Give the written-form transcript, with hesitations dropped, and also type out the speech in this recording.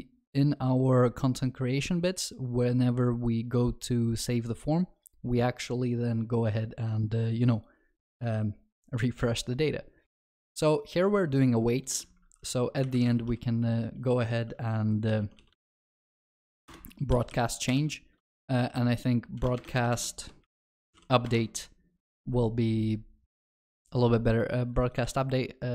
in our content creation bits, whenever we go to save the form, we actually then go ahead and, refresh the data. So here we're doing awaits. So at the end, we can go ahead and broadcast change. And I think broadcast update will be a little bit better. Broadcast update